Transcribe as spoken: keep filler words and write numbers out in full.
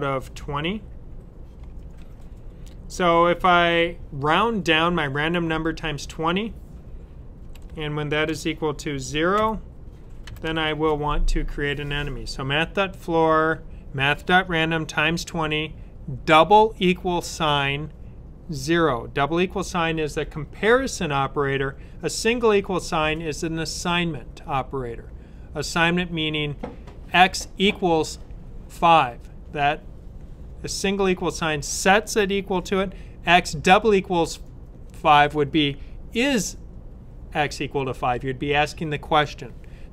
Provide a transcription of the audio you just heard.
of twenty. So if I round down my random number times twenty, and when that is equal to zero, then I will want to create an enemy. So math.floor, math.random times twenty, double equal sign, zero. Double equal sign is a comparison operator. A single equal sign is an assignment operator. Assignment meaning x equals five. That a single equal sign sets it equal to it. X double equals five would be, is x equal to five? You'd be asking the question.